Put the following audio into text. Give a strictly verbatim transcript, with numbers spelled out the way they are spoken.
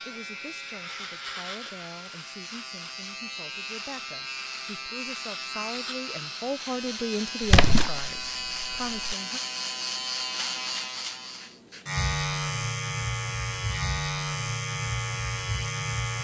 It was at this juncture that Clara Bell and Susan Simpson consulted Rebecca, who threw herself solidly and wholeheartedly into the enterprise, promising her